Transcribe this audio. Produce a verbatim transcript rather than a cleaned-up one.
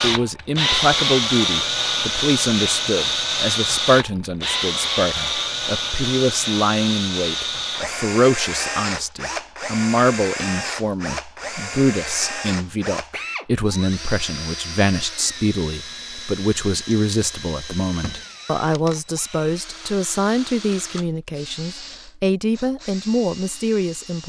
It was implacable duty. The police understood, as the Spartans understood Sparta. A pitiless lying in wait, a ferocious honesty, a marble in forma, Brutus in Vidocq. It was an impression which vanished speedily, but which was irresistible at the moment. I was disposed to assign to these communications a deeper and more mysterious importance.